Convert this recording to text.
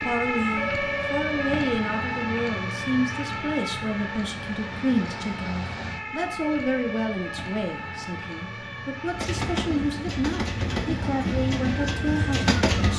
Far away in other world seems this place where the persecuted queen is taken off. That's all very well in its way, said he. But what's the special use of it now? He quietly went up to her husband and